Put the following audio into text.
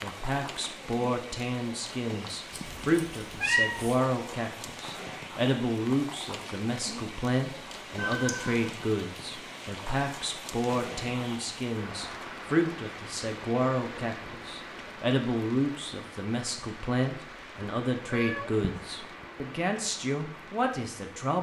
The packs bore tan skins, fruit of the saguaro cactus, edible roots of the mescal plant, and other trade goods. The packs bore tan skins, fruit of the saguaro cactus, edible roots of the mescal plant, and other trade goods. Against you, what is the trouble?